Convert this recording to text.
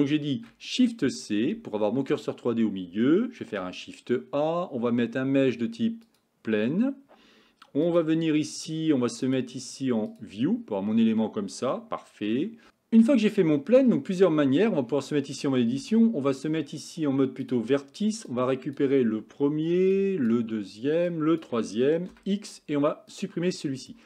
Donc j'ai dit Shift C pour avoir mon curseur 3D au milieu. Je vais faire un Shift A. On va mettre un mesh de type plane. On va venir ici, on va se mettre ici en View pour avoir mon élément comme ça. Parfait. Une fois que j'ai fait mon plane, donc plusieurs manières. On va pouvoir se mettre ici en mode édition. On va se mettre ici en mode plutôt vertice. On va récupérer le premier, le deuxième, le troisième, X et on va supprimer celui-ci.